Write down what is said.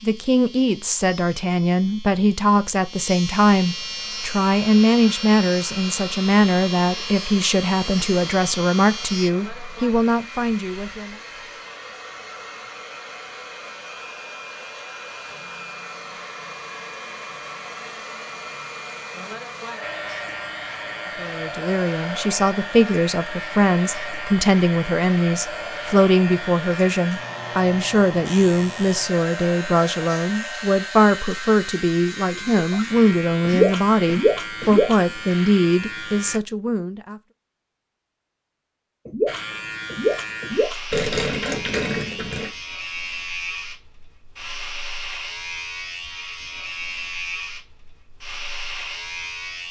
"The king eats," said D'Artagnan, "but he talks at the same time. Try and manage matters in such a manner that, if he should happen to address a remark to you, he will not find you with your..." In her delirium, she saw the figures of her friends, contending with her enemies, floating before her vision. "I am sure that you, Monsieur de Bragelonne, would far prefer to be, like him, wounded only in the body, for what, indeed, is such a wound after..."